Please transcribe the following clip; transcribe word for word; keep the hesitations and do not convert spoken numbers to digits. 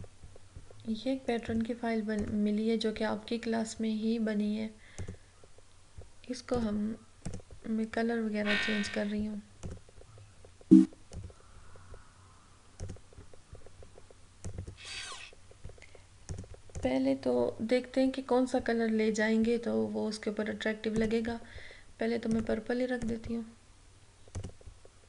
ये एक पैटर्न की फाइल बन मिली है जो कि आपकी क्लास में ही बनी है। इसको हम मैं कलर वगैरह चेंज कर रही हूँ। पहले तो देखते हैं कि कौन सा कलर ले जाएंगे तो वो उसके ऊपर अट्रैक्टिव लगेगा। पहले तो मैं पर्पल ही रख देती हूँ।